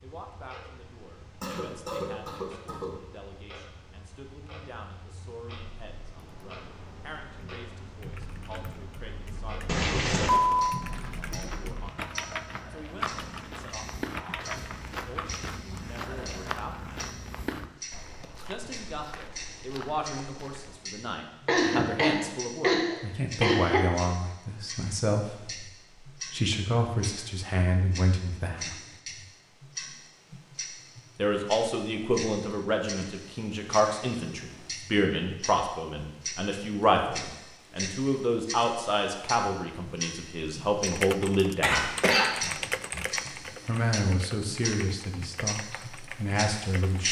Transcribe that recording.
They walked back from the door, whence they had escorted the delegation, and stood looking down at the saurian heads on the ground. Harrington raised his voice and called to Craig and Simon. So he went and set off to the never ever happened. Just as he got there, they were watering the horses for the night and had their hands full of work. I can't think why I go on like this myself. She shook off her sister's hand and went into the house. There is also the equivalent of a regiment of King Jakark's infantry, spearmen, crossbowmen, and a few riflemen, and 2 of those outsized cavalry companies of his helping hold the lid down. Her manner was so serious that he stopped and asked her a little